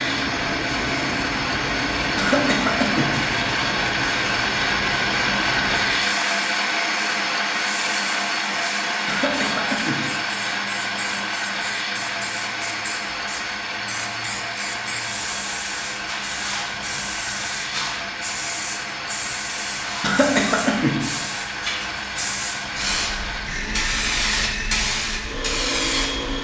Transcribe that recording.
(no speech)